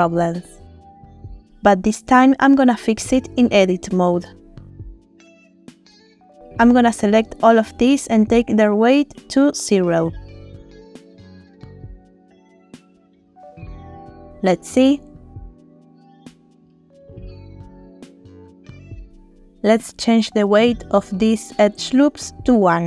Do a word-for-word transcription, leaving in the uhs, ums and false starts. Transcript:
problems. But this time I'm gonna fix it in edit mode. I'm gonna select all of these and take their weight to zero. Let's see. Let's change the weight of these edge loops to one.